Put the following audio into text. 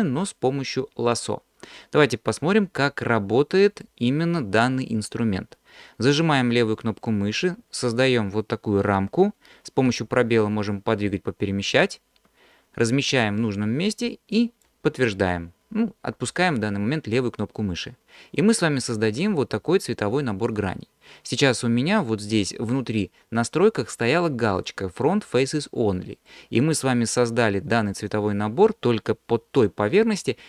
но с помощью лассо. Давайте посмотрим, как работает именно данный инструмент. Зажимаем левую кнопку мыши, создаем вот такую рамку. С помощью пробела можем подвигать, поперемещать. Размещаем в нужном месте и подтверждаем. Отпускаем в данный момент левую кнопку мыши. И мы с вами создадим вот такой цветовой набор граней. Сейчас у меня вот здесь внутри в настройках стояла галочка Front Faces Only. И мы с вами создали данный цветовой набор только по той поверхности,